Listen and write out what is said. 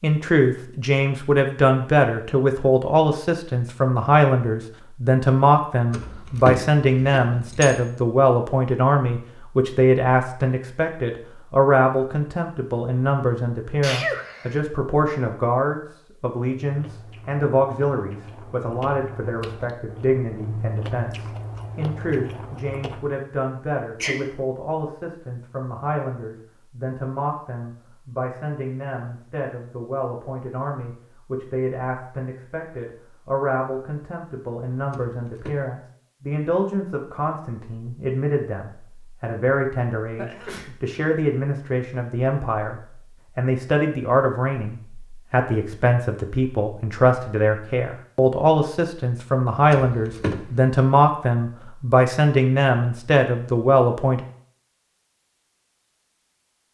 In truth, James would have done better to withhold all assistance from the Highlanders than to mock them by sending them, instead of the well-appointed army which they had asked and expected, a rabble contemptible in numbers and appearance, a just proportion of guards, of legions, and of auxiliaries, was allotted for their respective dignity and defense. In truth, James would have done better to withhold all assistance from the Highlanders than to mock them by sending them, instead of the well-appointed army which they had asked and expected, a rabble contemptible in numbers and appearance. The indulgence of Constantine admitted them, at a very tender age, to share the administration of the empire, and they studied the art of reigning, at the expense of the people entrusted to their care. Hold all assistance from the Highlanders than to mock them by sending them instead of the well-appointed